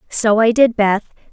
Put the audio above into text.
So I did, Beth.